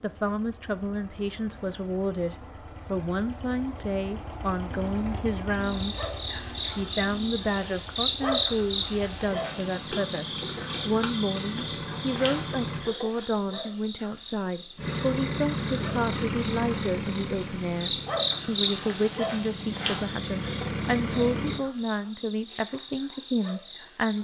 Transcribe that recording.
The farmer's trouble and patience was rewarded, for one fine day, on going his rounds, he found the badger caught in a hole he had dug for that purpose. One morning, he rose up before dawn and went outside, for he thought his heart would be lighter in the open air. He raised the wicked and deceitful badger, and told the old man to leave everything to him, and